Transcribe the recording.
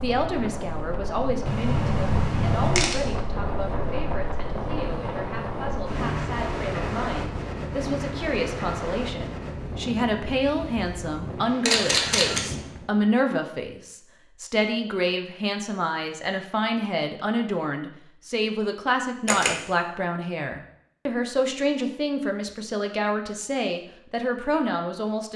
The elder Miss Gower was always committed to company and always ready to talk about her favorites, and to Theo, in her half-puzzled, half-sad frame of mind, this was a curious consolation. She had a pale, handsome, ungirlish face, a Minerva face, steady, grave, handsome eyes, and a fine head unadorned, save with a classic knot of black-brown hair. To her, so strange a thing for Miss Priscilla Gower to say that her pronoun was almost